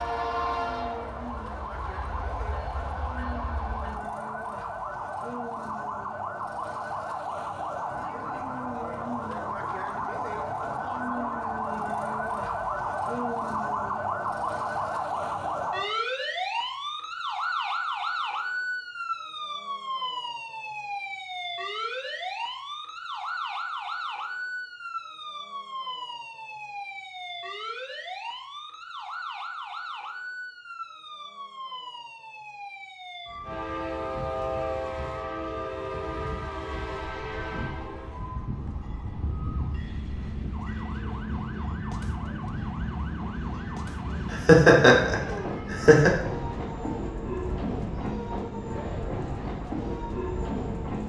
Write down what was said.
(no speech)